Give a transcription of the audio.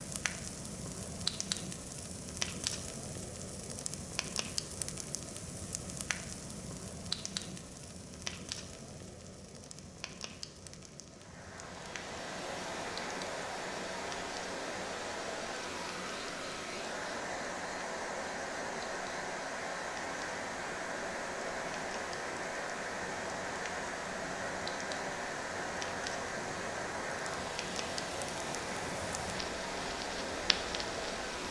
(no speech)